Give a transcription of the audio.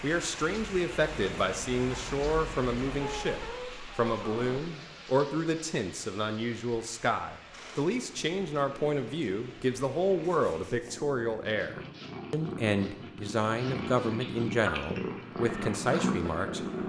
We are strangely affected by seeing the shore from a moving ship, from a balloon, or through the tints of an unusual sky. The least change in our point of view gives the whole world a pictorial air. And design of government in general, with concise remarks